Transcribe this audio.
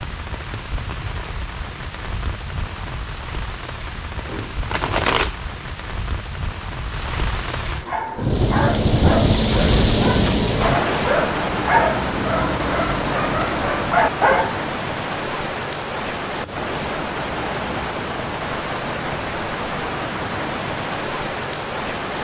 (no speech)